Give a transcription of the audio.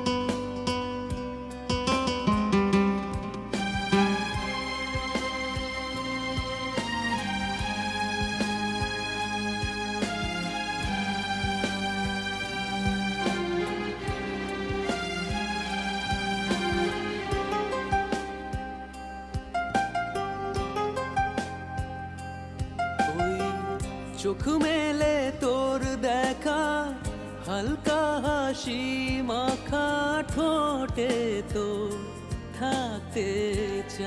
চোখ মেলে তোর দেখা হালকা হাসি মাখা ঠোঁটে তো থাকতে